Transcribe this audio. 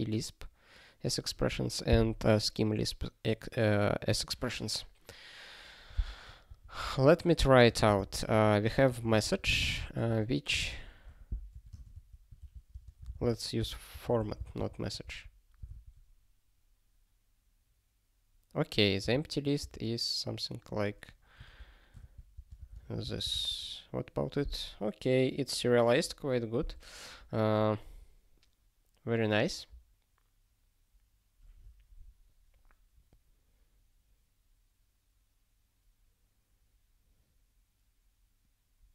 eLisp as expressions and SchemaLisp as expressions. Let me try it out. We have message, which let's use format, not message. Okay, the empty list is something like this. What about it? Okay, it's serialized, quite good. Very nice.